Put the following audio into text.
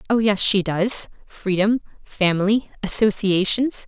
Oh yes, she does. Freedom, family, associations.